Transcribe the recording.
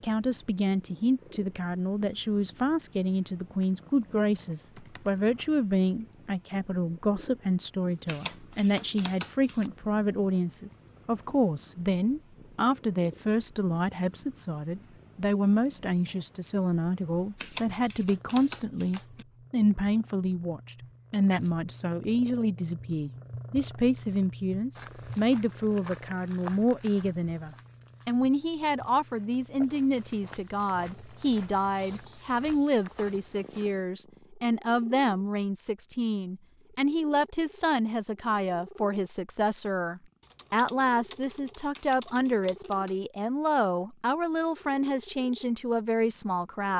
Countess began to hint to the Cardinal that she was fast getting into the Queen's good graces by virtue of being a capital gossip and storyteller, and that she had frequent private audiences. Of course, then, after their first delight had subsided, they were most anxious to sell an article that had to be constantly and painfully watched, and that might so easily disappear. This piece of impudence made the fool of a Cardinal more eager than ever. And when he had offered these indignities to God, he died, having lived 36 years, and of them reigned 16, and he left his son Hezekiah for his successor. At last this is tucked up under its body, and lo, our little friend has changed into a very small crab.